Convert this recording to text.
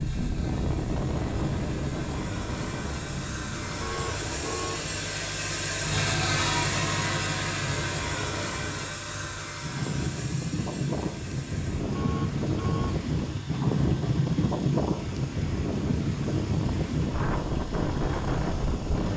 (no speech)